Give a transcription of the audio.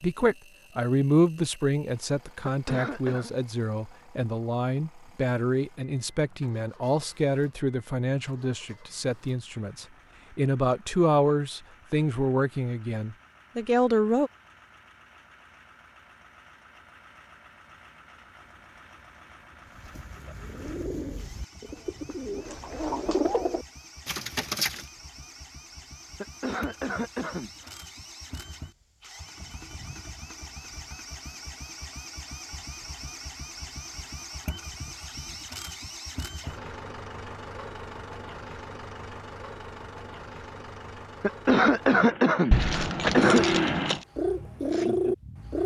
Be quick! I removed the spring and set the contact wheels at 0, and the line, battery, and inspecting men all scattered through the financial district to set the instruments. In about 2 hours, things were working again. The Gelder wrote.